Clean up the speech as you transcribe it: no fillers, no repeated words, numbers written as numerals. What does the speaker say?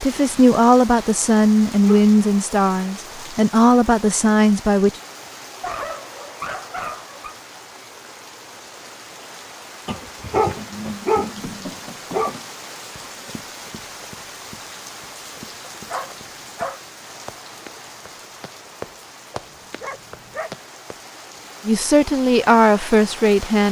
Tiphys knew all about the sun and winds and stars, and all about the signs by which You certainly are a first-rate hand.